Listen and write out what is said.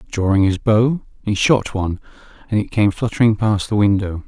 Drawing his bow, he shot one, and it came fluttering past the window.